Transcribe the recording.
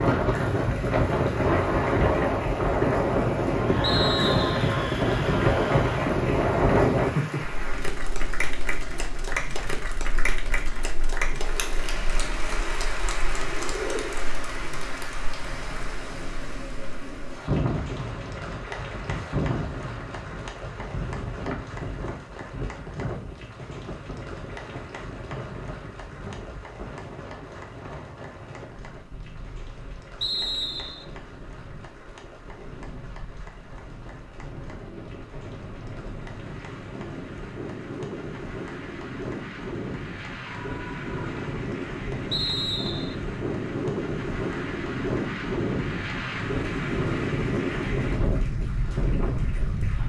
(no speech)